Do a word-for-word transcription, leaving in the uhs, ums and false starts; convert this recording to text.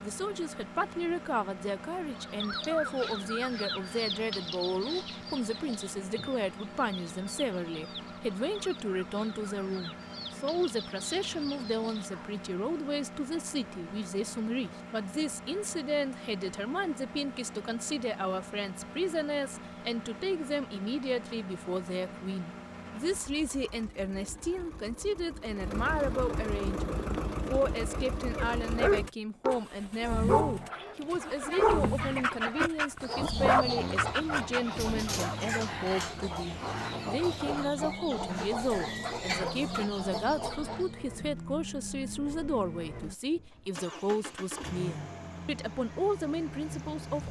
The soldiers had partly recovered their courage and, fearful of the anger of their dreaded Boolu, whom the princesses declared would punish them severely, had ventured to return to their room. So the procession moved along the pretty roadways to the city, which they soon reached. But this incident had determined the Pinkies to consider our friends prisoners and to take them immediately before their queen. This Lizzie and Ernestine considered an admirable arrangement, for as Captain Allen never came home and never rode, he was as little of an inconvenience to his family as any gentleman can ever hope to be. They came rather haltingly though, and the captain of the guards first put his head cautiously through the doorway to see if the coast was clear. Upon all the main principles of